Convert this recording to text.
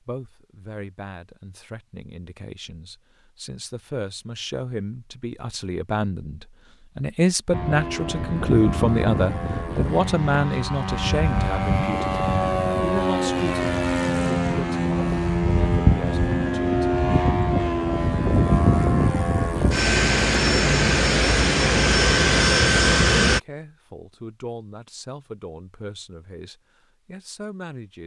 both very bad and threatening indications, since the first must show him to be utterly abandoned, and it is but natural to conclude from the other that what a man is not ashamed to have imputed to him, he will not scrutinize whenever he has an opportunity. Careful to adorn that self-adorned person of his, yet so manages